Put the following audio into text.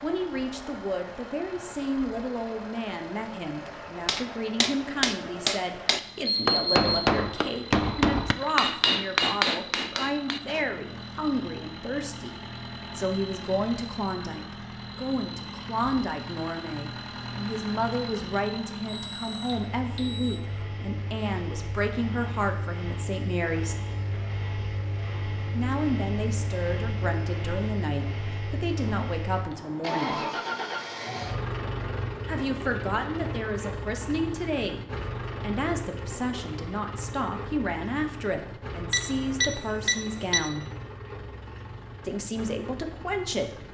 When he reached the wood, the very same little old man met him, and after greeting him kindly, said, "Give me a little of your cake and a drop from your bottle, for I am very hungry and thirsty." So he was going to Klondike, Norime, and his mother was writing to him to come home every week, and Anne was breaking her heart for him at St. Mary's. Now and then they stirred or grunted during the night, but they did not wake up until morning. "Have you forgotten that there is a christening today?" And as the procession did not stop, he ran after it and seized the parson's gown. "Nothing seems able to quench it,"